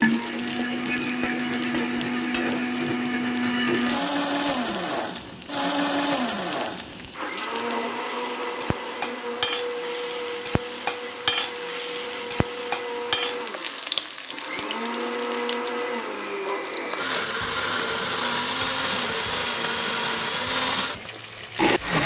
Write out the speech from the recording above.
(no speech)